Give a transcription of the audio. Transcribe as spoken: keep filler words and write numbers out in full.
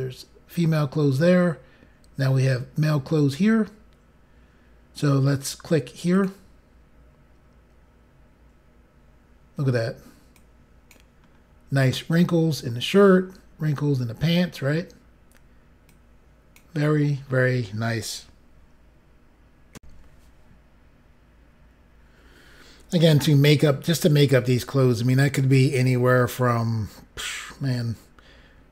There's female clothes there. Now we have male clothes here. So let's click here. Look at that. Nice wrinkles in the shirt, wrinkles in the pants, right? Very, very nice. Again, to make up, just to make up these clothes, I mean, that could be anywhere from, man,